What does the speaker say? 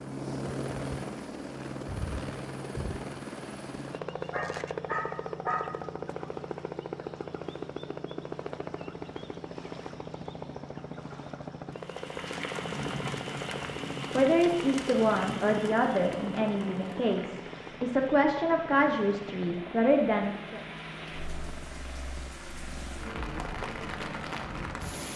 Whether it is the one or the other in any given case is a question of casuistry rather than